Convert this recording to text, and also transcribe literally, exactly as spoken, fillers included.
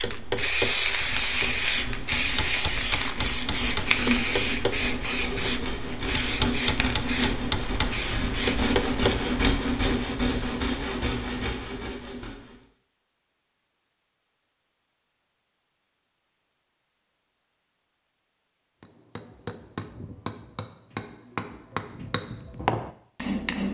(no speech)